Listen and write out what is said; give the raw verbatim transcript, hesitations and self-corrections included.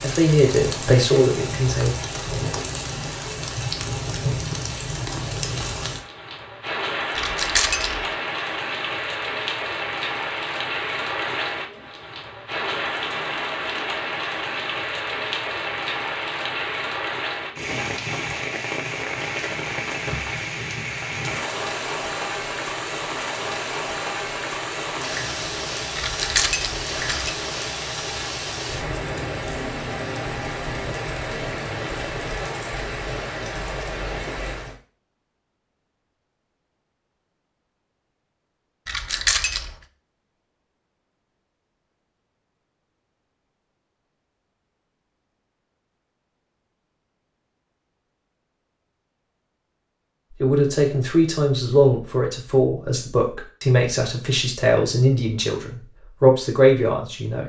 If they hid it, they saw that it contained... It would have taken three times as long for it to fall as the book he makes out of fishes' tails and Indian children. Rob's the graveyards, you know.